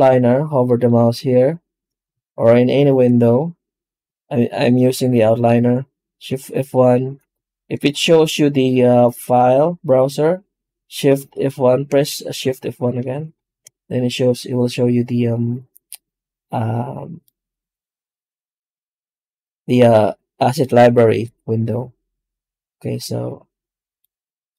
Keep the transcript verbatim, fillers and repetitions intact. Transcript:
outliner, hover the mouse here, or in any window. I, I'm using the outliner. Shift F one. If it shows you the uh, file browser, Shift F one. Press uh, Shift F one again. Then it shows. It will show you the um um the uh, asset library window. Okay, so